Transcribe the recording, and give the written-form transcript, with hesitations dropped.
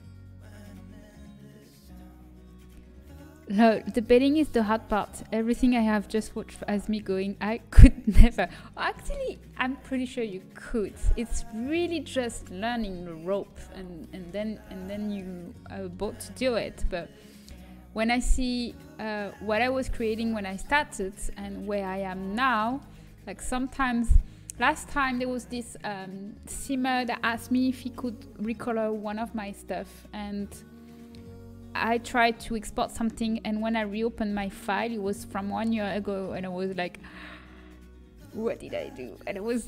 No, the bedding is the hard part. Everything I have just watched as me going, I could never. Actually, I'm pretty sure you could. It's really just learning the rope and then you are about to do it. But when I see what I was creating when I started and where I am now, like sometimes, last time there was this simmer that asked me if he could recolor one of my stuff, and I tried to export something, and when I reopened my file, it was from 1 year ago, and I was like, what did I do? And it was